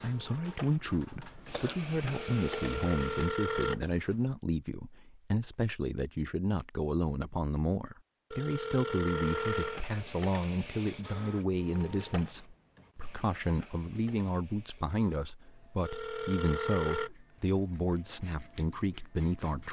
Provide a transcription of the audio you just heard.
I am sorry to intrude, but you heard how earnestly Holmes insisted that I should not leave you, and especially that you should not go alone upon the moor. Very stealthily we heard it pass along until it died away in the distance. Precaution of leaving our boots behind us, but, even so, the old boards snapped and creaked beneath our